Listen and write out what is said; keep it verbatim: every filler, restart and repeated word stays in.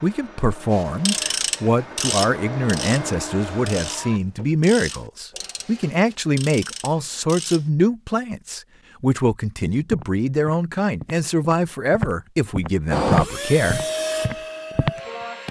we can perform what to our ignorant ancestors would have seemed to be miracles. We can actually make all sorts of new plants, which will continue to breed their own kind and survive forever if we give them proper care.